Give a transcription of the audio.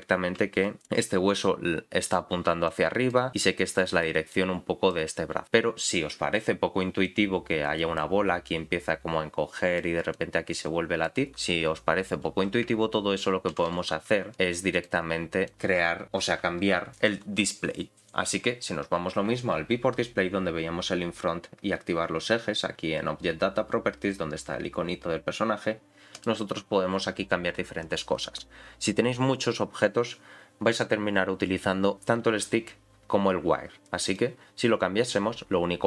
perfectamente que este hueso está apuntando hacia arriba y sé que esta es la dirección un poco de este brazo. Pero si os parece poco intuitivo que haya una bola, aquí empieza como a encoger y de repente aquí se vuelve a latir, si os parece poco intuitivo todo eso, lo que podemos hacer es directamente crear, o sea, cambiar el display. Así que si nos vamos lo mismo al Viewport Display donde veíamos el infront y activar los ejes, aquí en Object Data Properties donde está el iconito del personaje, nosotros podemos aquí cambiar diferentes cosas. Si tenéis muchos objetos vais a terminar utilizando tanto el stick como el wire, así que si lo cambiásemos lo único